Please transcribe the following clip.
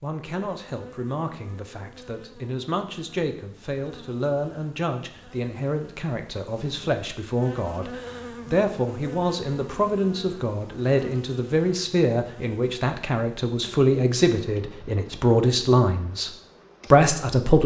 One cannot help remarking the fact that, inasmuch as Jacob failed to learn and judge the inherent character of his flesh before God, therefore he was, in the providence of God, led into the very sphere in which that character was fully exhibited in its broadest lines. Breast at a